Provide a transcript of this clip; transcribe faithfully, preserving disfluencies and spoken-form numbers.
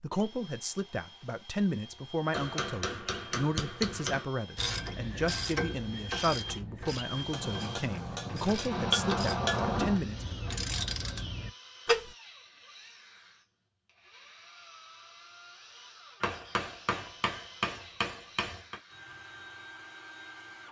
The corporal had slipped out about ten minutes before my uncle Toby, in order to fix his apparatus, and just give the enemy a shot or two before my uncle Toby came. The corporal had slipped out about ten minutes.